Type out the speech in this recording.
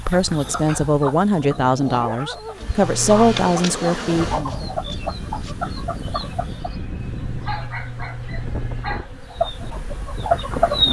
personal expense of over $100,000, covered several thousand square feet.